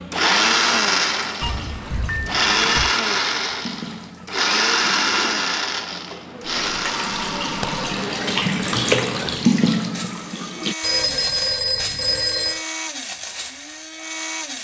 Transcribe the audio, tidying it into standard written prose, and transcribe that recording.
(no speech)